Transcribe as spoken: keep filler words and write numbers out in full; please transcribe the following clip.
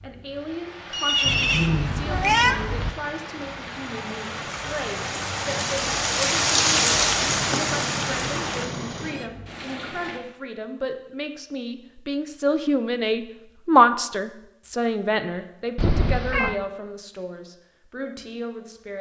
An alien consciousness seals the void. It tries to make the humans slaves that they ultimately will. And if I could grant them faith and freedom, incredible freedom, but makes me, being still human, a monster. Studying Ventnor, they put together a meal from the stores, brewed tea over the spirit